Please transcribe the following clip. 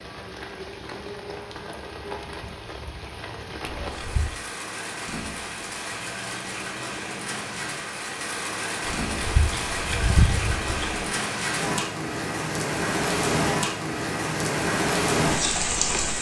(no speech)